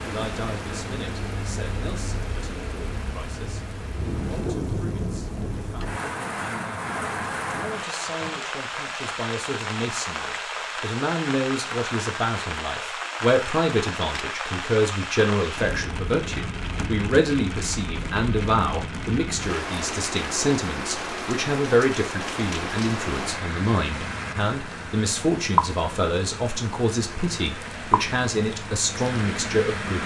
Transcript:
Will I die this minute? Said Nilsson to the crisis. 1, 2, 3 minutes. I want to say which one captures by a sort of masonry, that a man knows what he is about in life. Where private advantage concurs with general affection for virtue, we readily perceive and avow the mixture of these distinct sentiments, which have a very different feeling and influence on the mind, and the misfortunes of our fellows often causes pity, which has in it a strong mixture of good